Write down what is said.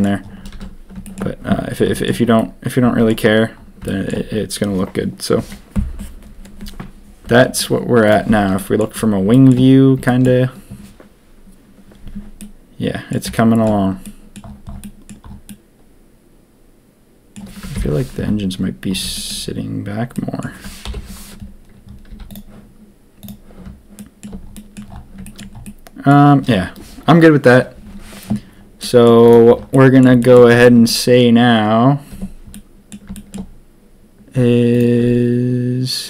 there. But if you don't really care, then it's going to look good. So that's what we're at now. If we look from a wing view, kind of, yeah, it's coming along. I feel like the engines might be sitting back more. Yeah, I'm good with that. So we're gonna go ahead and say now is